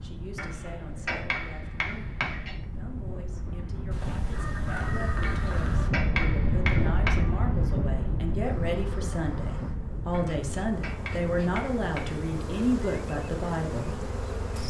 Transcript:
She used to say on Saturday afternoon, "Now, boys, empty your pockets and gather up your toys. Put the knives and marbles away and get ready for Sunday." All day Sunday, they were not allowed to read any book but the Bible.